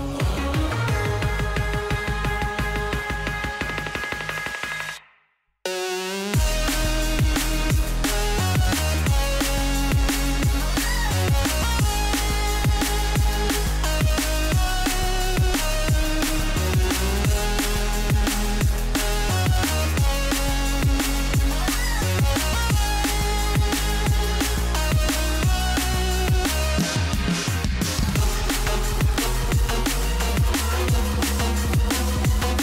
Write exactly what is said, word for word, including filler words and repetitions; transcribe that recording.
(no speech)